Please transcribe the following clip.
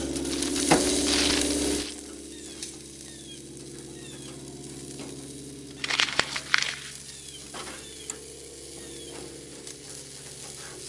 (no speech)